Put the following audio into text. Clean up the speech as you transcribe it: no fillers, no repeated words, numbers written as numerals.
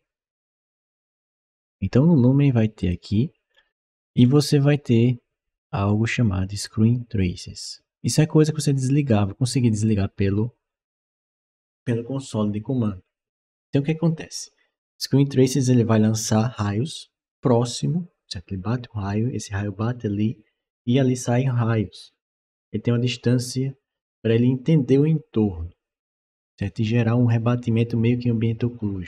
Então no Lumen vai ter aqui, e você vai ter algo chamado Screen Traces. Isso é coisa que você desligava, conseguir desligar pelo console de comando. Então o que acontece? Screen Traces ele vai lançar raios próximo, certo? Ele bate um raio, esse raio bate ali e ali saem raios. Ele tem uma distância para ele entender o entorno, certo? E gerar um rebatimento meio que ambient occlusion.